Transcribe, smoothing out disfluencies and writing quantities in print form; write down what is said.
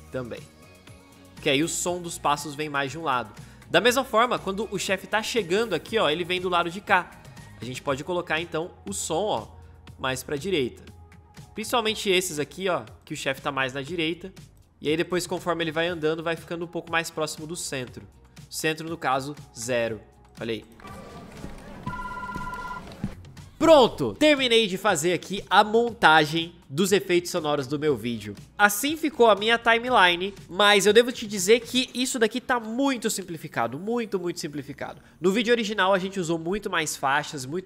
também. Que aí o som dos passos vem mais de um lado. Da mesma forma, quando o chefe tá chegando aqui, ó, ele vem do lado de cá. A gente pode colocar então o som, ó, mais pra direita. Principalmente esses aqui, ó, que o chefe tá mais na direita. E aí depois, conforme ele vai andando, vai ficando um pouco mais próximo do centro. Centro, no caso, 0. Olha aí. Pronto! Terminei de fazer aqui a montagem dos efeitos sonoros do meu vídeo. Assim ficou a minha timeline, mas eu devo te dizer que isso daqui tá muito simplificado, muito simplificado. No vídeo original a gente usou muito mais faixas, muito